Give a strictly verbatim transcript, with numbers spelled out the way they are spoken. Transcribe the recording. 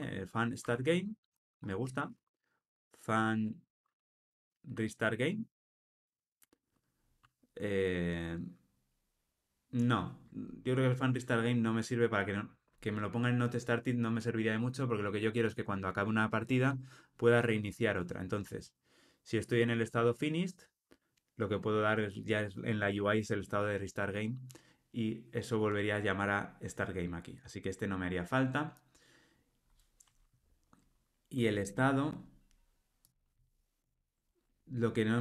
Eh, fan Start Game, me gusta. Fan Restart Game. Eh, no, yo creo que el Fan Restart Game no me sirve para que, no, que me lo pongan en Not Started, no me serviría de mucho, porque lo que yo quiero es que cuando acabe una partida pueda reiniciar otra. Entonces, si estoy en el estado Finished, lo que puedo dar es, ya es, en la U I es el estado de Restart Game, y eso volvería a llamar a Start Game aquí. Así que este no me haría falta. Y el estado, lo que no